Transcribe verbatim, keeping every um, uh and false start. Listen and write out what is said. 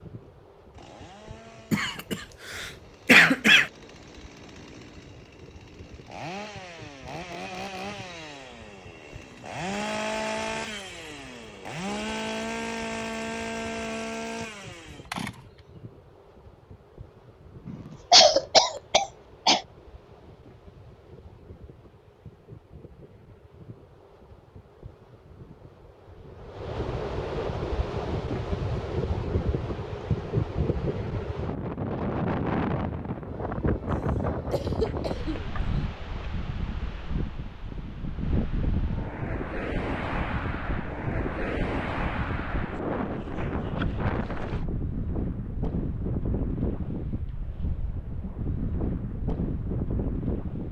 (no speech)